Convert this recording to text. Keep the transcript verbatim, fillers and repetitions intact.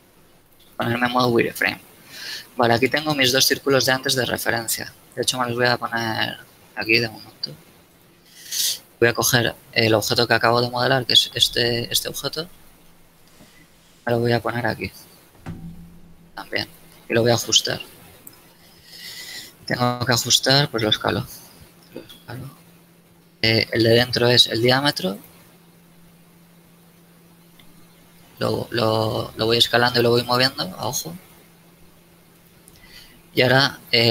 ponerme en modo wireframe. Vale, aquí tengo mis dos círculos de antes de referencia. De hecho, me los voy a poner aquí de momento. Voy a coger el objeto que acabo de modelar, que es este, este objeto. Me lo voy a poner aquí. También. Y lo voy a ajustar. Tengo que ajustar, pues lo escalo. Lo escalo. Eh, el de dentro es el diámetro. Lo, lo, lo voy escalando y lo voy moviendo a ojo. Y ahora... Eh,